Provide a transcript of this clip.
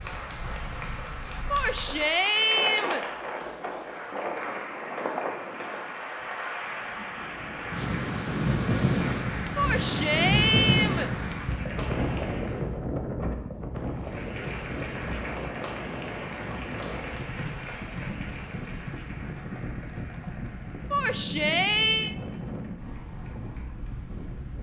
For shame! For shame! For shame!